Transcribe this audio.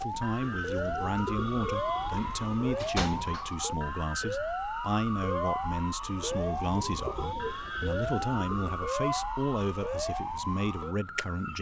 time with your brandy and water. Don't tell me that you only take 2 small glasses. I know what men's 2 small glasses are. In a little time you'll have a face all over as if it was made of red currant